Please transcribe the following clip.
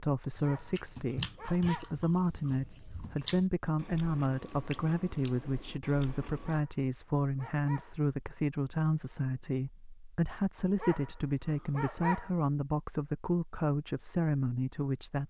officer of 60, famous as a martinet, had then become enamoured of the gravity with which she drove the proprieties 4 in hand through the Cathedral Town Society, and had solicited to be taken beside her on the box of the cool coach of ceremony to which that